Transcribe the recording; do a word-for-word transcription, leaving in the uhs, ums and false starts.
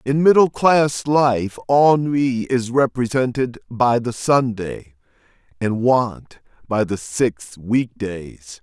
In middle-class life, ennui is represented by the Sunday and want by the six weekdays.